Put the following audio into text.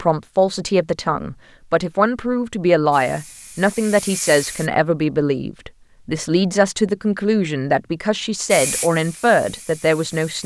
prompt falsity of the tongue, but if one prove to be a liar, nothing that he says can ever be believed. This leads us to the conclusion that because she said or inferred that there was no snake,